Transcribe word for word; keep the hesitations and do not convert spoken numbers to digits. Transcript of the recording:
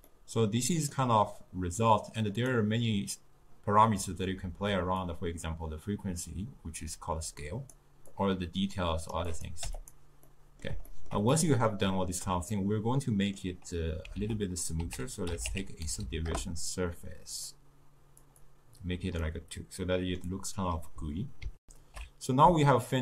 So this is kind of result, and there are many parameters that you can play around. For example, the frequency, which is called scale, or the details or other things. Okay. Uh, once you have done all this kind of thing, we're going to make it uh, a little bit smoother. So let's take a subdivision surface, make it like a two, so that it looks kind of gooey. So now we have finished